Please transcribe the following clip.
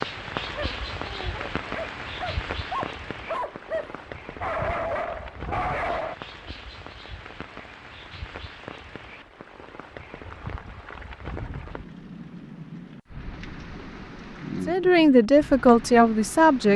Considering the difficulty of the subject,